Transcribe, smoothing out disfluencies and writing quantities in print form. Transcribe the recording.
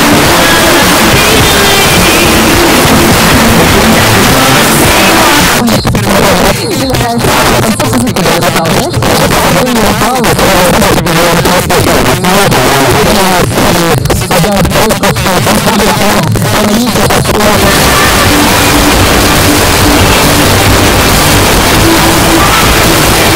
(no speech)